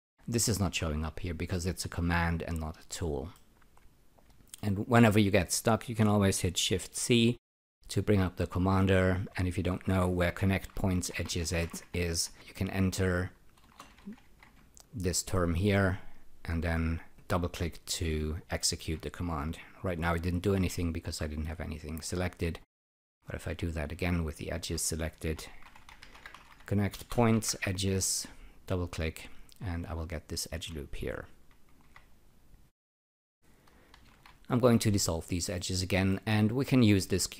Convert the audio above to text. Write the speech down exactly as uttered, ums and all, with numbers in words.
This is not showing up here because it's a command and not a tool. And whenever you get stuck, you can always hit Shift C to bring up the commander. And if you don't know where connect points edges it is, you can enter this term here and then double click to execute the command. Right now it didn't do anything because I didn't have anything selected. But if I do that again with the edges selected, connect points, edges, double click, and I will get this edge loop here. I'm going to dissolve these edges again, and we can use this